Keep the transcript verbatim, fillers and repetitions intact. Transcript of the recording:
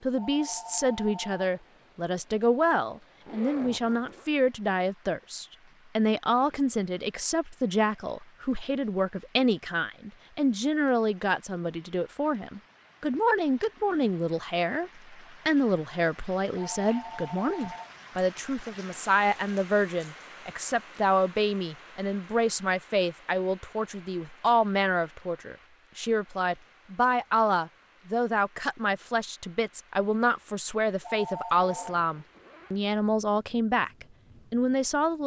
So the beasts said to each other, "Let us dig a well, and then we shall not fear to die of thirst." And they all consented except the Jackal, who hated work of any kind, and generally got somebody to do it for him. "Good morning, good morning, little Hare." And the little Hare politely said, "Good morning." "By the truth of the Messiah and the Virgin, except thou obey me and embrace my faith, I will torture thee with all manner of torture." She replied, "By Allah, though thou cut my flesh to bits, I will not forswear the faith of Al Islam." And the animals all came back, and when they saw the